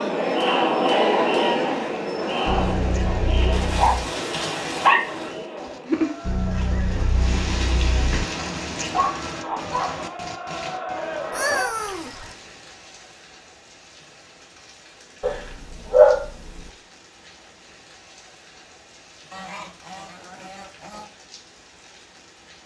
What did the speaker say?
(no speech)